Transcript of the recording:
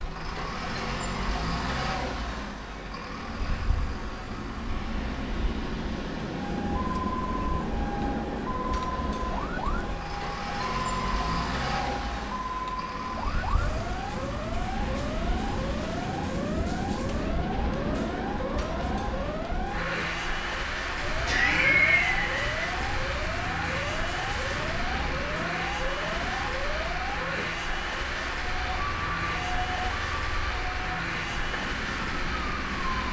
(no speech)